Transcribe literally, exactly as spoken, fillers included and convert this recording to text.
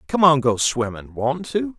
Come on, go swimming. Want to?